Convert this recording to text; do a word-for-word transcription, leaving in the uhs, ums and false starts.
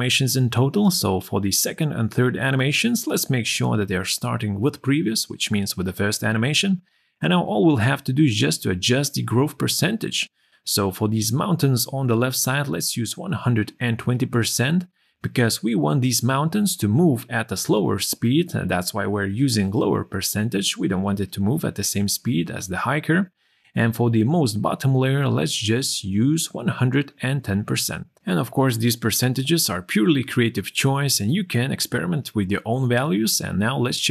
animations in total. So for the second and third animations, let's make sure that they are starting with previous, which means with the first animation. And now all we'll have to do is just to adjust the growth percentage. So for these mountains on the left side, let's use one hundred twenty percent because we want these mountains to move at a slower speed. And that's why we're using lower percentage. We don't want it to move at the same speed as the hiker. And for the most bottom layer, let's just use one hundred ten percent. And of course, these percentages are purely creative choice and you can experiment with your own values. And now let's check